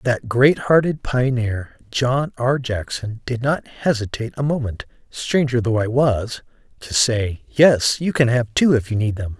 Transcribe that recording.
That great-hearted pioneer, John R. Jackson, did not hesitate a moment, stranger though I was, to say, "Yes, you can have 2 if you need them."